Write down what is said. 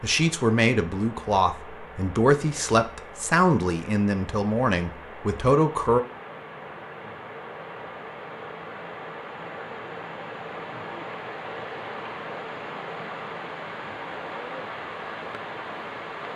The sheets were made of blue cloth, and Dorothy slept soundly in them till morning, with Toto curled